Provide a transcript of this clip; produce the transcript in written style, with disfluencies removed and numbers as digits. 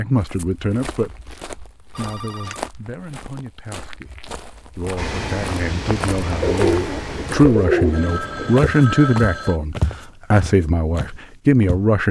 mustard with turnips, but now there was Baron Poniatowski, who all but that man did know how to live. True Russian, you know, Russian to the backbone. I say to my wife, give me a Russian